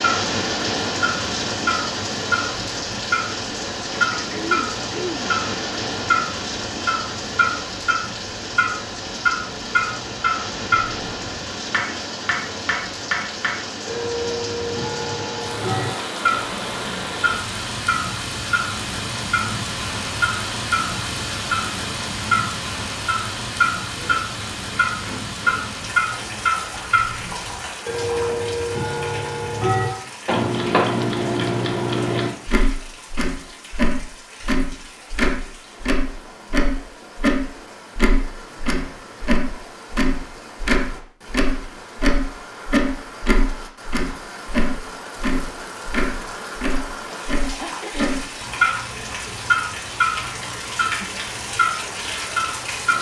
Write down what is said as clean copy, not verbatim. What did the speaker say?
(no speech)